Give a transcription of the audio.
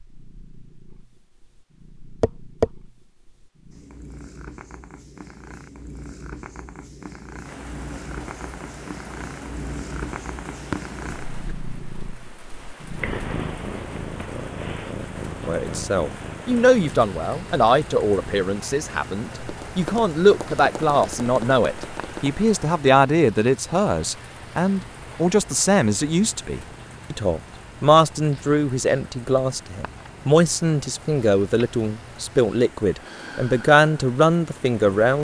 Itself. You know you've done well, and I, to all appearances, haven't. You can't look at that glass and not know it. He appears to have the idea that it's hers, and all just the same as it used to be. He talked. Marston drew his empty glass to him, moistened his finger with a little spilt liquid, and began to run the finger round